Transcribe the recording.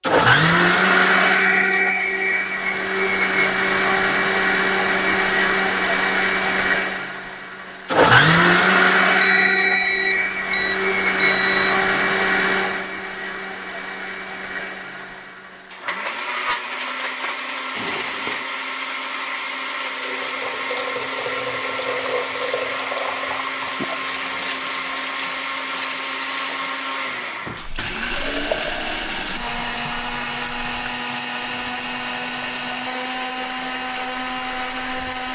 (no speech)